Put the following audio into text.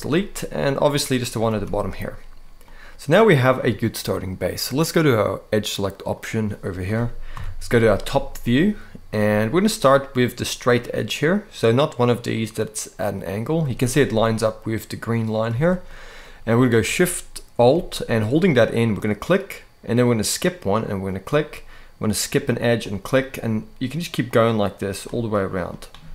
delete, and obviously just the one at the bottom here. So now we have a good starting base. So let's go to our edge select option over here. Let's go to our top view, and we're going to start with the straight edge here. So not one of these that's at an angle. You can see it lines up with the green line here. And we're going to go Shift Alt, and holding that in, we're going to click, and then we're going to skip one, and we're going to click. We're going to skip an edge and click, and you can just keep going like this all the way around.